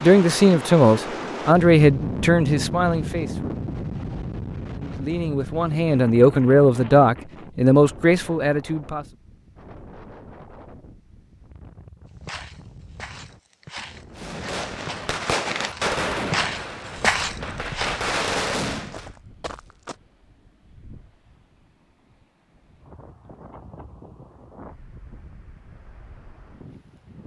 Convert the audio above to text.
During the scene of tumult, Andre had turned his smiling face, leaning with one hand on the oaken rail of the dock in the most graceful attitude possible.